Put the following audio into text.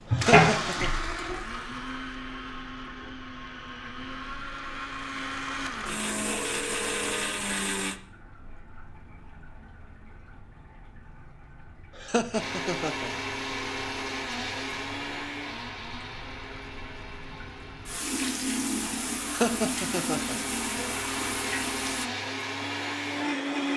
(no speech)